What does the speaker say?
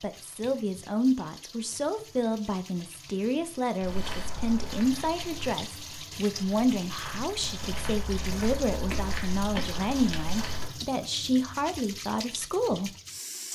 But Sylvia's own thoughts were so filled by the mysterious letter which was pinned inside her dress, with wondering how she could safely deliver it without the knowledge of anyone, that she hardly thought of school.